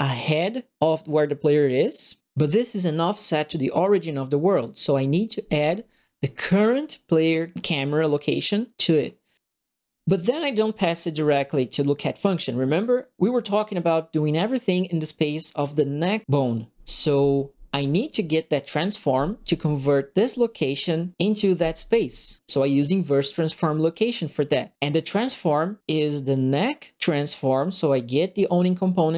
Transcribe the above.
ahead of where the player is, but this is an offset to the origin of the world. So I need to add the current player camera location to it. But then I don't pass it directly to lookat function. Remember, we were talking about doing everything in the space of the neck bone. So I need to get that transform to convert this location into that space. So I use inverse transform location for that. And the transform is the neck transform. So I get the owning component